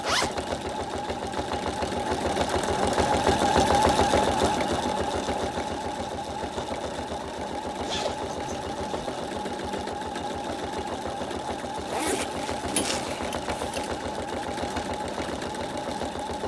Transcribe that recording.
(no speech)